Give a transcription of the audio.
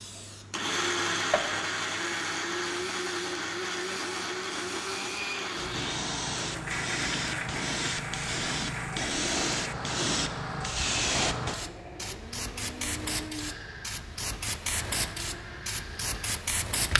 (no speech)